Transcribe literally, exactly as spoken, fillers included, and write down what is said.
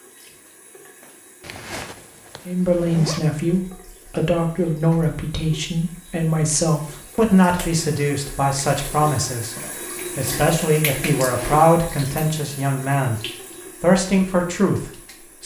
Chamberlain's nephew, a doctor of no reputation, and myself would not be seduced by such promises, especially if he were a proud, contentious young man, thirsting for truth,